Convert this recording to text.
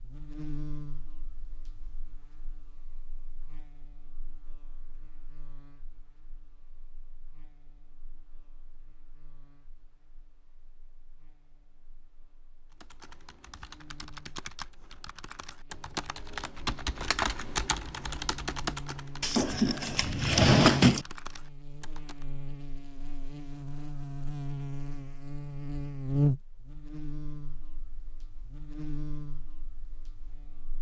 (no speech)